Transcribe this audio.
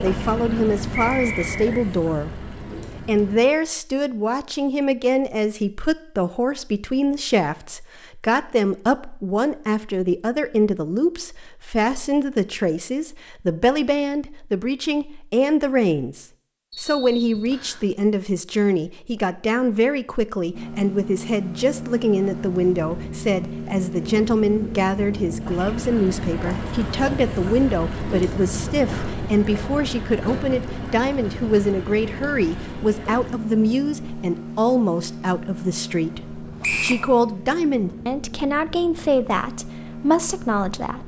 They followed him as far as the stable door, and there stood watching him again as he put the horse between the shafts, got them up one after the other into the loops, fastened the traces, the belly band, the breeching, and the reins. So when he reached the end of his journey, he got down very quickly, and with his head just looking in at the window, said, as the gentleman gathered his gloves and newspaper, he tugged at the window, but it was stiff, and before she could open it, Diamond, who was in a great hurry, was out of the mews and almost out of the street. She called, "Diamond!" and cannot gainsay that, must acknowledge that.